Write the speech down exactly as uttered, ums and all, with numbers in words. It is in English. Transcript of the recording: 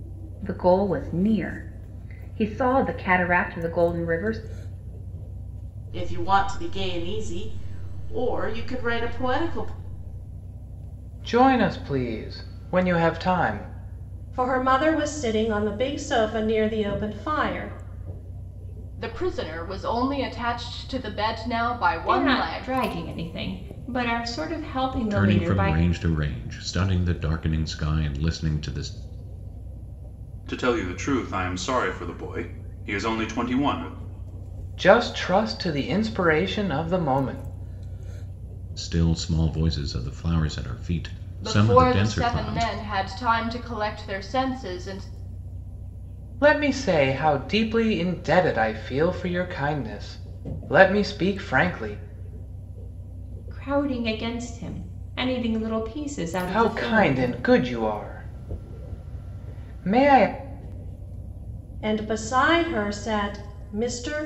The goal was near. He saw the cataract of the Golden Rivers. If you want to be gay and easy, or you could write a poetical... Join us, please, when you have time. For her mother was sitting on the big sofa near the open fire. The prisoner was only attached to the bed now by one They're not leg. dragging anything, but are sort of helping the Turning leader from by... range to range, studying the darkening sky and listening to this... To tell you the truth, I am sorry for the boy. He is only twenty-one. Just trust to the inspiration of the moment. Still small voices of the flowers at our feet. Before Some of the denser the seven clouds. men had time to collect their senses and... Let me say how deeply indebted I feel for your kindness. Let me speak frankly. Crowding against him and eating little pieces out how of the How kind film. and good you are. May I... And beside her sat Mister